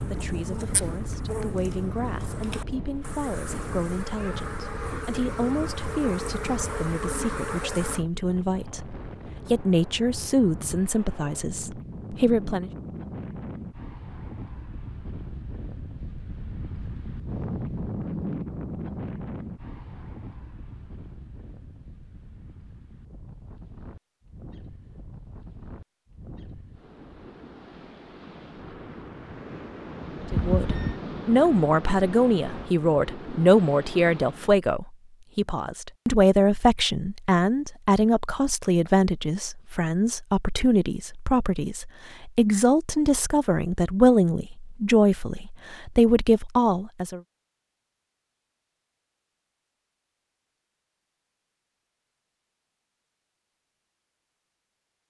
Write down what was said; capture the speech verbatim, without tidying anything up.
The trees of the forest, the waving grass, and the peeping flowers have grown intelligent, and he almost fears to trust them with the secret which they seem to invite. Yet nature soothes and sympathizes. He replenishes. Wood. No more Patagonia, he roared. No more Tierra del Fuego. He paused, and weigh their affection, and, adding up costly advantages, friends, opportunities, properties, exult in discovering that willingly, joyfully, they would give all as a